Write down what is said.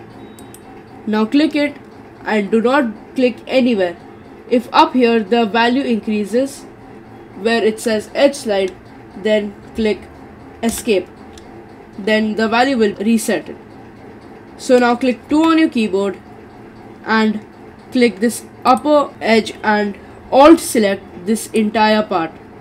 Now click it and do not click anywhere. If up here the value increases where it says edge slide, then click escape. Then the value will reset it. So now click 2 on your keyboard and click this upper edge and alt select this entire part.